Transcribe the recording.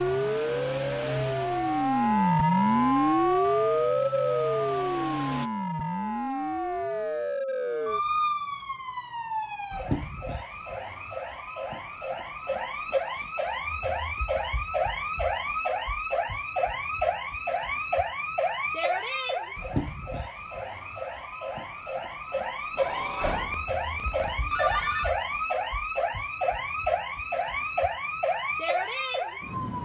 There it is!